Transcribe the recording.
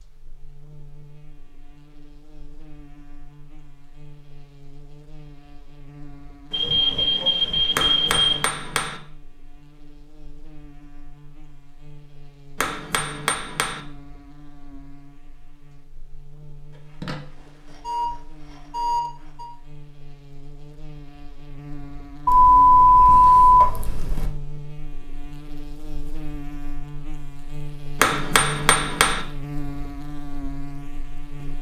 (no speech)